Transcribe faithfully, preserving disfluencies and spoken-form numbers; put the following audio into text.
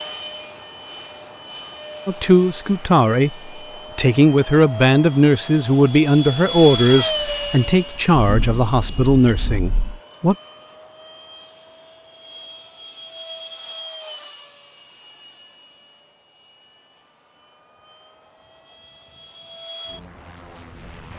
to Scutari, taking with her a band of nurses who would be under her orders and take charge of the hospital nursing. What